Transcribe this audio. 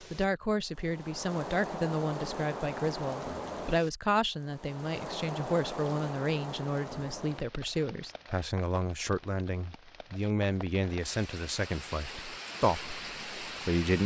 The dark horse appeared to be somewhat darker than the one described by Griswold, but I was cautioned that they might exchange a horse for one on the range in order to mislead their pursuers. Passing along a short landing, the young man began the ascent of the second flight. Stop. So you didn't